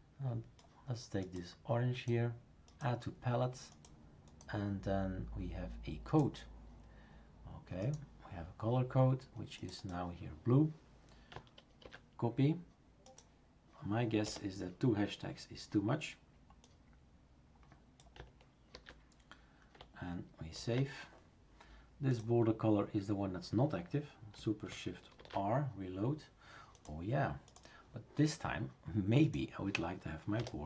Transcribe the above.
Let's take this orange here, add to palettes, and then we have a code. Okay, we have a color code, which is now here blue. Copy. My guess is that 2 hashtags is too much. And we save. This border color is the one that's not active. Super Shift R, reload. Oh yeah, but this time maybe I would like to have my border